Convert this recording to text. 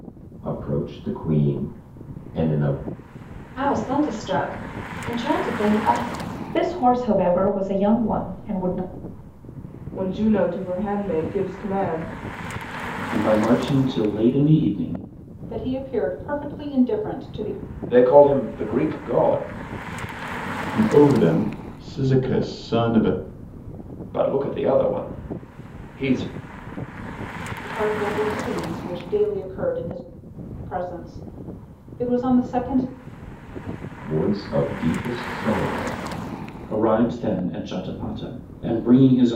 approached the Queen, and in a... I was thunderstruck and tried to think. This horse, however, was a young one, and would not... When Juno to her handmaid gives command. And by marching till late in the evening, that he appeared perfectly indifferent to the... They called him the Greek god. And over them, Cyzicus, son of a... But look at the other one. He's... Horrible scenes which daily occurred in his presence. It was on the second... Voice of deepest sorrow. Arrives then at Jatapata, and bringing his